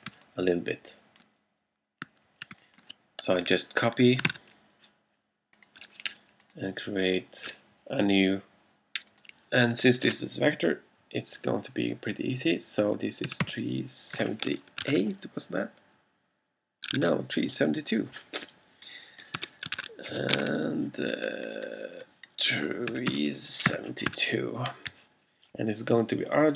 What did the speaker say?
a little bit. So I just copy and create a new, and since this is vector, it's going to be pretty easy. So this is 378, was that? No, 372. And 372. And it's going to be our